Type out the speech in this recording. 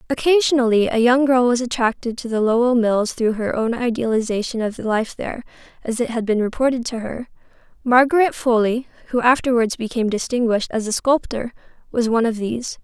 Occasionally, a young girl was attracted to the Lowell Mills through her own idealization of the life there, as it had been reported to her. Margaret Foley, who afterwards became distinguished as a sculptor, was one of these.